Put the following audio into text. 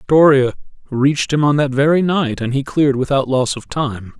Doria reached him on that very night, and he cleared without loss of time.